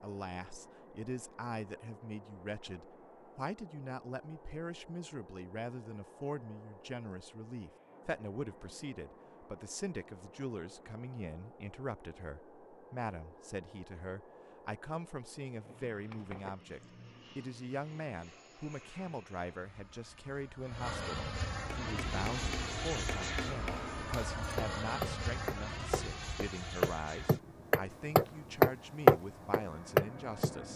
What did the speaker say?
Alas, it is I that have made you wretched. Why did you not let me perish miserably rather than afford me your generous relief?" Fetnah would have proceeded, but the syndic of the jewelers, coming in, interrupted her. "Madam," said he to her, "I come from seeing a very moving object. It is a young man whom a camel driver had just carried to an hospital. He was bound to his horse on a camel because he had not strength enough to sit, bidding her rise. I think you charge me with violence and injustice.